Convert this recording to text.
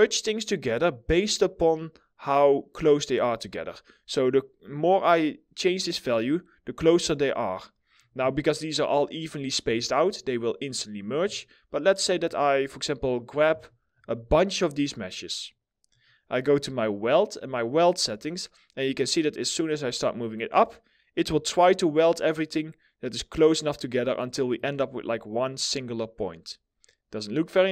merge things together based upon how close they are together. So the more I change this value, the closer they are. Now, because these are all evenly spaced out, they will instantly merge. But let's say that I, for example, grab a bunch of these meshes. I go to my weld and my weld settings, and you can see that as soon as I start moving it up, it will try to weld everything that is close enough together until we end up with like one singular point. Doesn't look very